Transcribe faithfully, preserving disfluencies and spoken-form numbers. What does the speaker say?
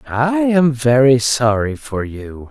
I am very sorry for you.